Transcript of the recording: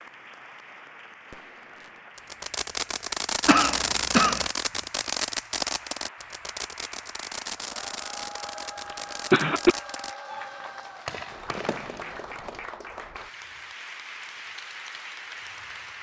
(no speech)